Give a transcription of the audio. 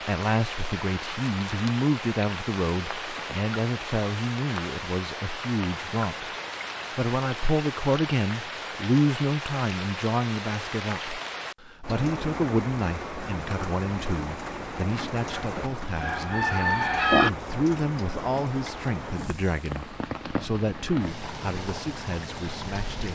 At last, with a great heave, he moved it out of the road, and as it fell he knew it was a huge rock. But when I pulled the cord again, lose no time in drawing the basket up. But he took a wooden knife and cut one in two. Then he snatched up both halves in his hands, and threw them with all his strength at the dragon, so that 2 out of the 6 heads were smashed in.